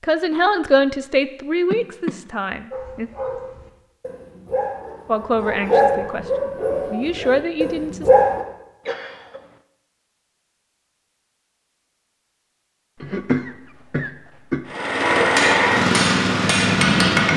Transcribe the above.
Cousin Helen's going to stay 3 weeks this time. While Clover anxiously questioned, "Are you sure that you didn't